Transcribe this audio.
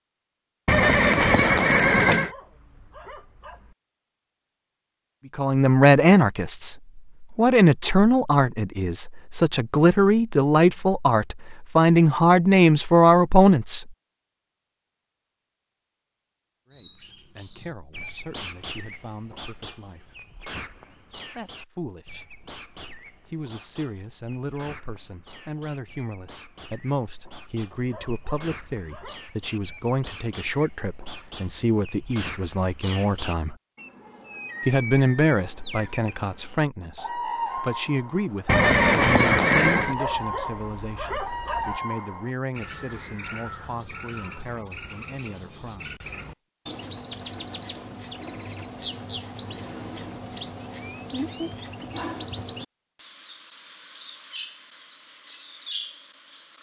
Be calling them red anarchists. What an eternal art it is, such a glittery, delightful art, finding hard names for our opponents. And Carol was certain that she had found the perfect life. That's foolish. He was a serious and literal person, and rather humorless. At most, he agreed to a public theory that she was going to take a short trip and see what the East was like in wartime. He had been embarrassed by Kennicott's frankness, but she agreed with him in the same condition of civilization, which made the rearing of citizens more costly and perilous than any other crime.